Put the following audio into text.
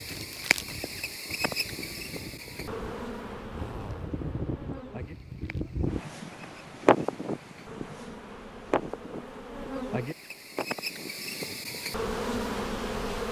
Lagi.